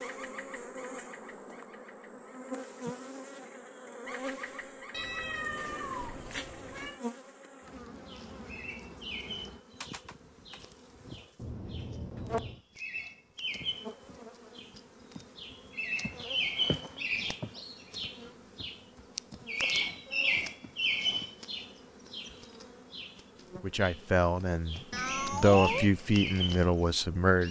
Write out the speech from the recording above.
Which I fell, and though a few feet in the middle was submerged,